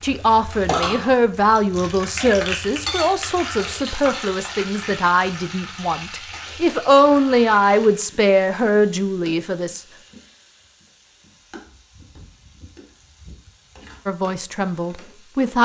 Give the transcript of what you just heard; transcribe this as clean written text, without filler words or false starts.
She offered me her valuable services for all sorts of superfluous things that I didn't want. If only I would spare her Julie for this. Her voice trembled.